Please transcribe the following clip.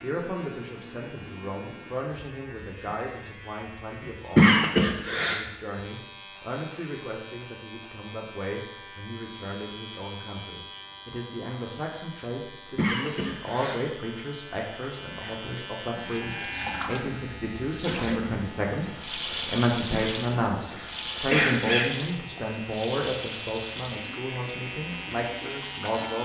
Hereupon the bishop sent him to Rome, furnishing him with a guide and supplying plenty of alms for his journey, earnestly requesting that he would come that way when he returned into his own country. It is the Anglo-Saxon trait to distinguish all great preachers, actors, and authors of that breed. 1862, September 22nd, emancipation announced. Praise emboldened him to stand forward as the spokesman at schoolhouse meetings, lectures, mock